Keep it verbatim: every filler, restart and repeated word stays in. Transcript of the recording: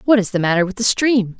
What is the matter with the stream?